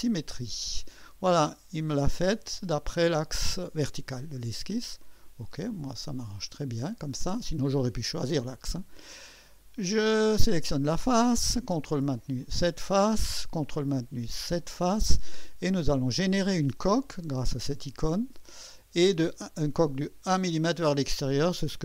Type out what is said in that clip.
symétrie. Voilà, il me l'a faite d'après l'axe vertical de l'esquisse. Ok, moi ça m'arrange très bien comme ça, sinon j'aurais pu choisir l'axe. Je sélectionne la face, contrôle maintenu cette face, contrôle maintenu cette face, et nous allons générer une coque grâce à cette icône, et une coque de 1 mm vers l'extérieur, c'est ce que